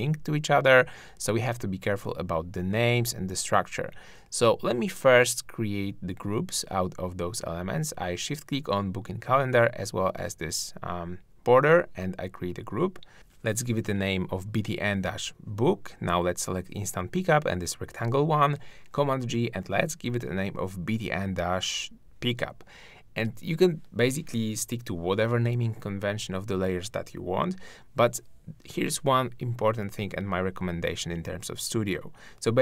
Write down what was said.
ink to each other. So we have to be careful about the names and the structure. So let me first create the groups out of those elements. I shift click on book and calendar as well as this border, and I create a group. Let's give it the name of btn-book. Now let's select instant pickup and this rectangle one, Command G, and let's give it a name of btn-pickup. And you can basically stick to whatever naming convention of the layers that you want, but here's one important thing and my recommendation in terms of Studio. So